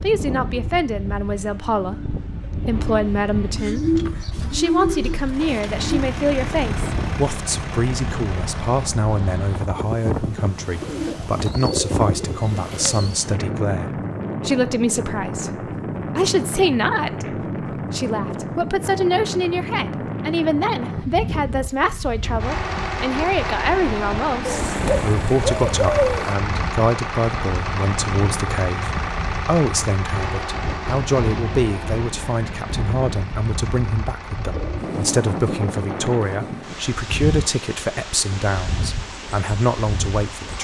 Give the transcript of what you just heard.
Please do not be offended, Mademoiselle Paula, implored Madame Bertin. She wants you to come near, that she may feel your face. Wafts of breezy coolness passed now and then over the high open country, but did not suffice to combat the sun's steady glare. She looked at me surprised. I should say not! She laughed. What put such a notion in your head? And even then, Vic had this mastoid trouble, and Harriet got everything almost. The reporter got up and, guided by the boy, went towards the cave. Oh, exclaimed Herbert, how jolly it will be if they were to find Captain Harding and were to bring him back with them. Instead of booking for Victoria, she procured a ticket for Epsom Downs, and had not long to wait for the